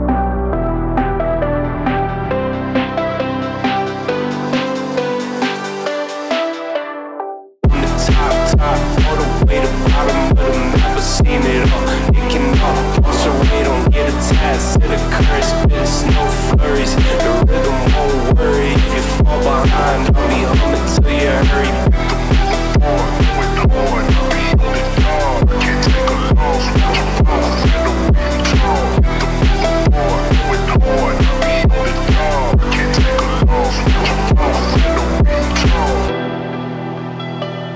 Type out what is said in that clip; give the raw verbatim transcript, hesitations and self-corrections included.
(no speech)